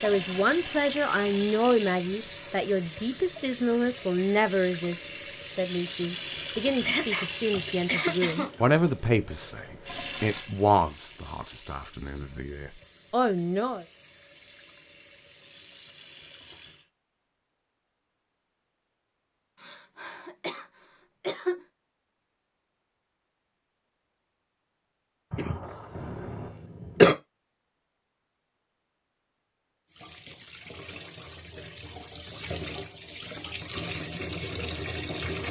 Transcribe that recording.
There is one pleasure I know, Maggie, that your deepest dismalness will never resist, said Lucy, beginning to speak as soon as she entered the room. Whatever the papers say, it was the hottest afternoon of the year. Oh, no.